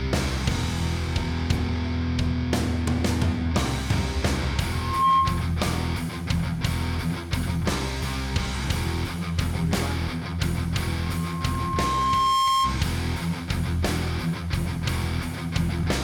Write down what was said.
(no speech)